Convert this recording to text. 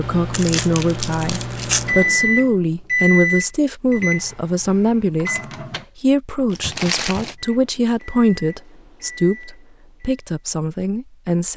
Lecoq made no reply, but slowly, and with the stiff movements of a somnambulist, he approached the spot to which he had pointed, stooped, picked up something, and said